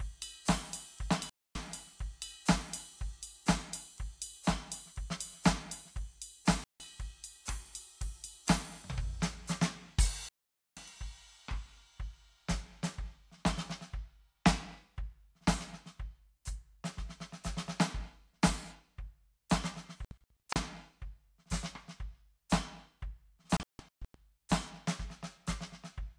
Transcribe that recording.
(no speech)